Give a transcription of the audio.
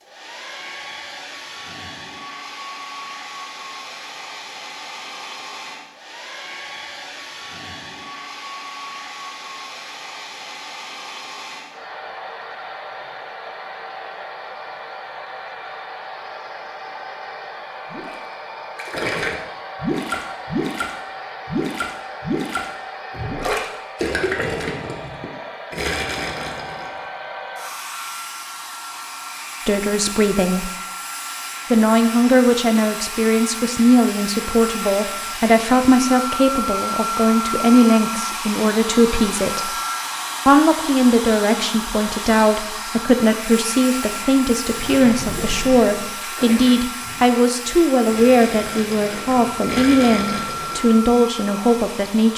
Dirger's breathing. The gnawing hunger which I now experienced was nearly insupportable, and I felt myself capable of going to any lengths in order to appease it. On looking in the direction pointed out, I could not perceive the faintest appearance of the shore. Indeed, I was too well aware that we were far from any land to indulge in a hope of that nature.